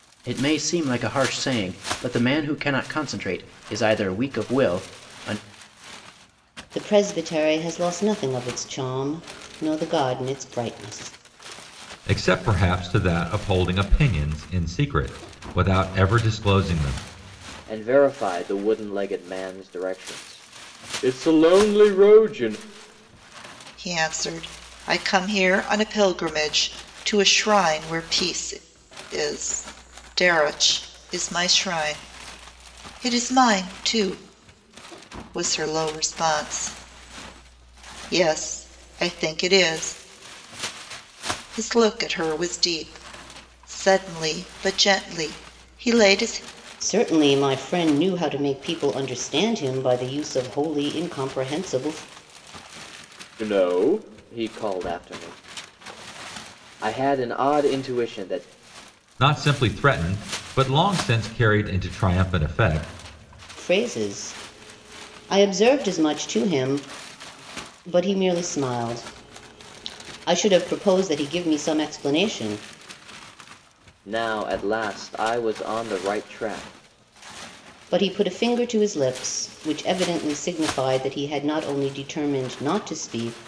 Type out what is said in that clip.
It may seem like a harsh saying, but the man who cannot concentrate is either weak of will, The presbytery has lost nothing of its charm, nor the garden its brightness. Except perhaps to that of holding opinions in secret, without ever disclosing them. And verify the wooden-legged man's directions. It's a lonely road, he answered. I come here on a pilgrimage to a shrine where peace is. Darrach is my shrine. It is mine, too, was her low response. Yes, I think it is. His look at her was deep. Suddenly, but gently, he laid his... Certainly my friend knew how to make people understand him by the use of wholly incomprehensible... No, he called after me. I had an odd intuition that... Not simply threatened, but long since carried into triumphant effect. Phrases. I observed as much to him, but he merely smiled. I should have proposed that he give me some explanation. Now, at last, I was on the right track. But he put a finger to his lips, which evidently signified that he had not only determined not to speak,